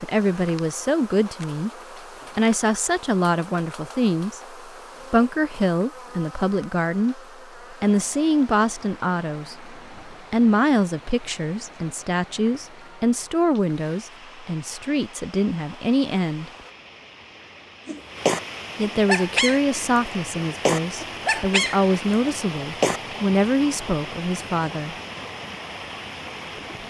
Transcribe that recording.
Everybody was so good to me, and I saw such a lot of wonderful things. Bunker Hill, and the Public Garden, and the Seeing Boston Autos, and miles of pictures, and statues, and store windows, and streets that didn't have any end. Yet there was a curious softness in his voice that was always noticeable whenever he spoke of his father.